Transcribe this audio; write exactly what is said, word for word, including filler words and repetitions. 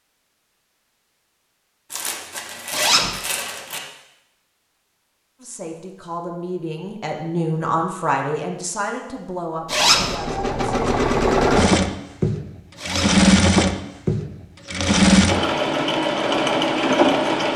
Safety called a meeting at noon on Friday and decided to blow up